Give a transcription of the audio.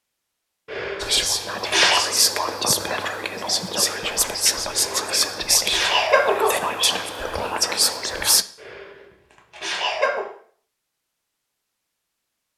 (no speech)